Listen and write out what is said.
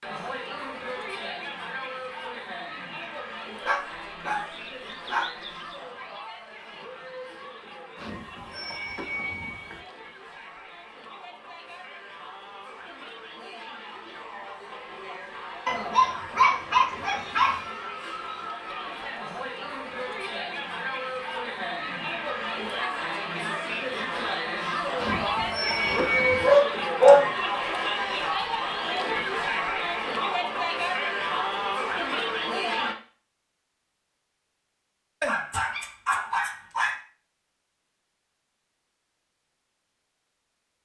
(no speech)